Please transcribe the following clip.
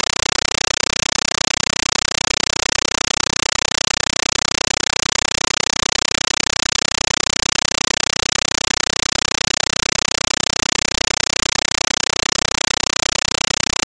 (no speech)